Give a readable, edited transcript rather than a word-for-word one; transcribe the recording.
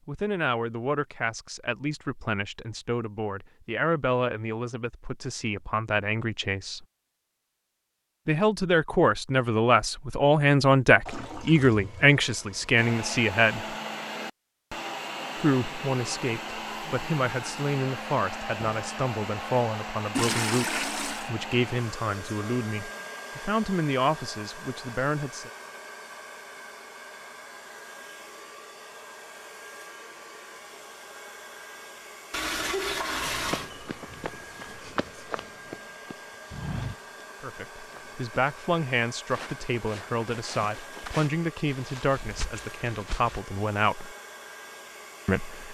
Within an hour, the water casks at least replenished and stowed aboard, the Arabella and the Elizabeth put to sea upon that angry chase. They held to their course, nevertheless, with all hands on deck, eagerly, anxiously scanning the sea ahead. True, one escaped, but him I had slain in the forest had not I stumbled and fallen upon a broken root, which gave him time to elude me. I found him in the offices which the Baron had set. Perfect. His back-flung hand struck the table and hurled it aside, plunging the cave into darkness as the candle toppled and went out.